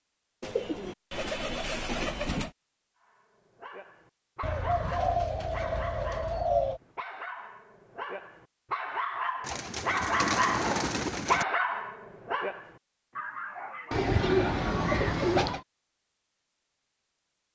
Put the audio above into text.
(no speech)